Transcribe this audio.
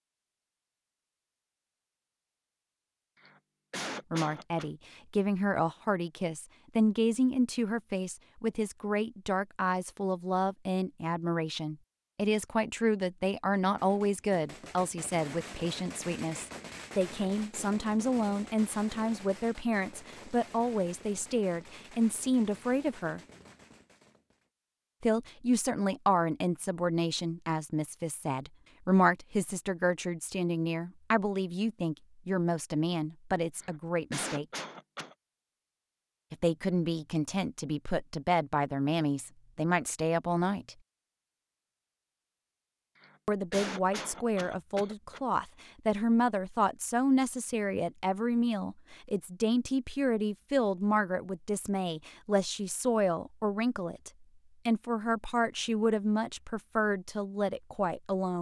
remarked Eddie, giving her a hearty kiss, then gazing into her face with his great dark eyes full of love and admiration. "It is quite true that they are not always good," Elsie said with patient sweetness. "They came, sometimes alone and sometimes with their parents, but always they stared and seemed afraid of her." "Phil, you certainly are an insubordination, as Miss Fisk said," remarked his sister Gertrude, standing near. "I believe you think you're most a man, but it's a great mistake. If they couldn't be content to be put to bed by their mammies, they might stay up all night." Or the big white square of folded cloth that her mother thought so necessary at every meal. Its dainty purity filled Margaret with dismay, lest she soil or wrinkle it, and for her part she would have much preferred to let it quite alone.